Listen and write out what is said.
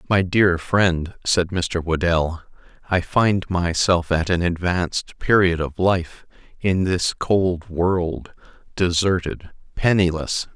"My dear friend," said Mr. Waddell, "I find myself at an advanced period of life, in this cold world, deserted, penniless,